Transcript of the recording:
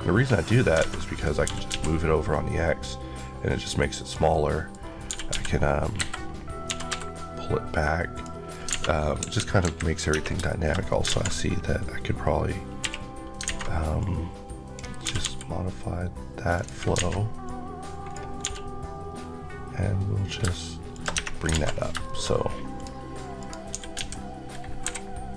And the reason I do that is because I can just move it over on the X and it just makes it smaller. I can pull it back. It just kind of makes everything dynamic. Also, I see that I could probably just modify that flow, and we'll just bring that up. So